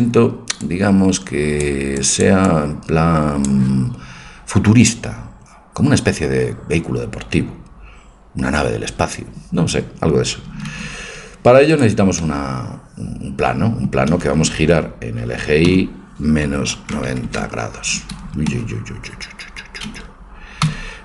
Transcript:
digamos que sea en plan futurista, como una especie de vehículo deportivo, una nave del espacio, no sé, algo de eso. Para ello necesitamos un plano que vamos a girar en el eje Y menos 90 grados.